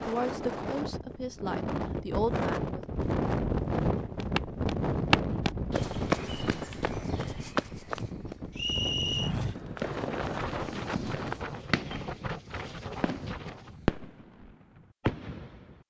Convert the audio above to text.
Towards the close of his life the old man was